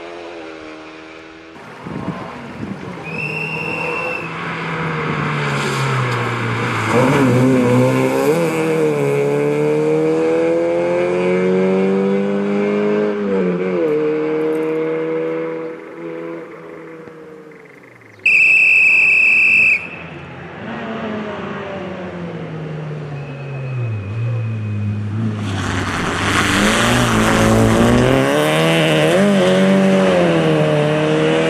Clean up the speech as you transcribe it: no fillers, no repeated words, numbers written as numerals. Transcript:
(no speech)